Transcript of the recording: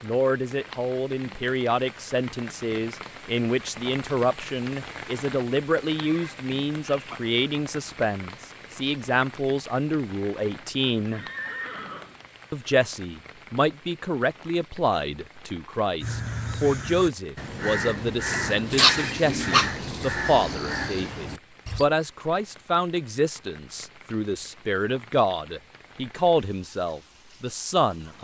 nor does it hold in periodic sentences in which the interruption is a deliberately used means of creating suspense. See examples under Rule 18. Of Jesse might be correctly applied to Christ, for Joseph was of the descendants of Jesse, the father of David. But as Christ found existence through the Spirit of God, he called himself the Son